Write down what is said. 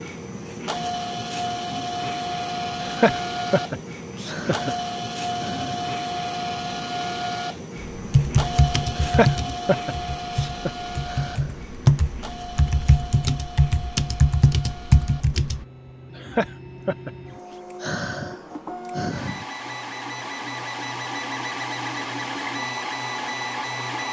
(no speech)